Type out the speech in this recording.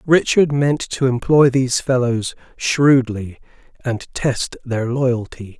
Richard meant to employ these fellows shrewdly and test their loyalty.